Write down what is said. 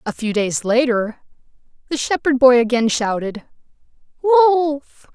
A few days later, the shepherd boy again shouted, "Wolf!